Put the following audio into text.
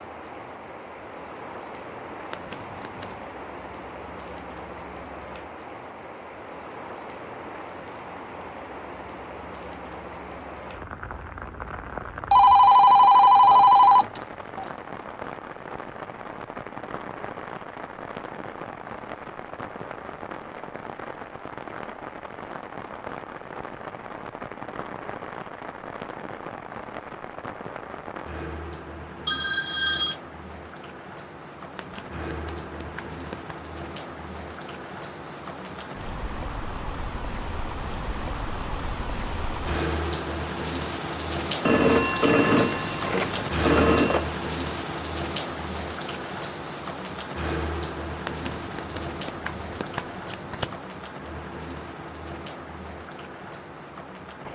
(no speech)